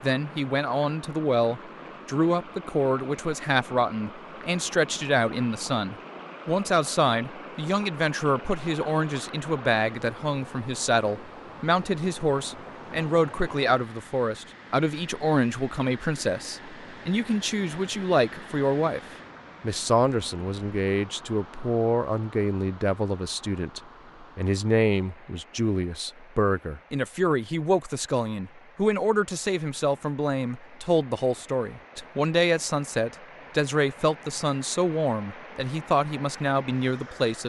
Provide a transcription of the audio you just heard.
Then he went on to the well, drew up the cord which was half rotten, and stretched it out in the sun. Once outside, the young adventurer put his oranges into a bag that hung from his saddle, mounted his horse, and rode quickly out of the forest. Out of each orange will come a princess, and you can choose which you like for your wife. Miss Saunderson was engaged to a poor, ungainly devil of a student, and his name was Julius Burger. In a fury, he woke the scullion, who, in order to save himself from blame, told the whole story. One day at sunset, Desiree felt the sun so warm that he thought he must now be near the place of